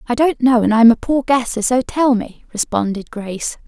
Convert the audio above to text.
"I don't know, and I'm a poor guesser, so tell me," responded Grace.